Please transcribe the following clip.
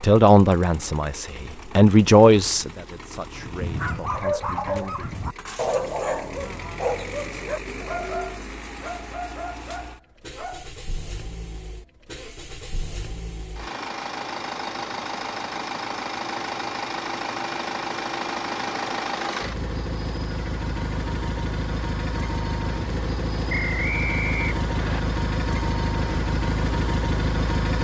Till down thy ransom, I say, and rejoice that at such rate thou canst redeem